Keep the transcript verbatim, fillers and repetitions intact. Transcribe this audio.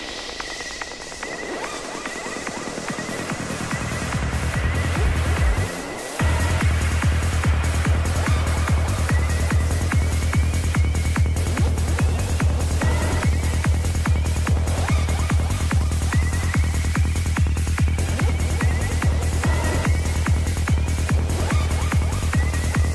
(no speech)